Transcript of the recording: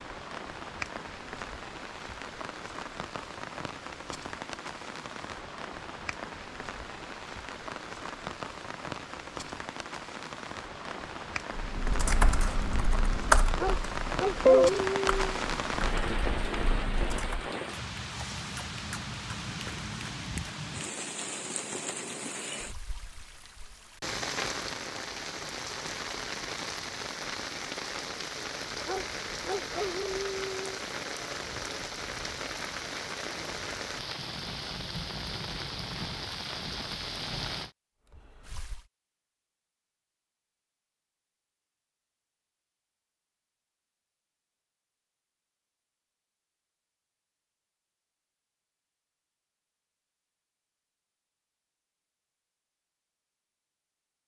(no speech)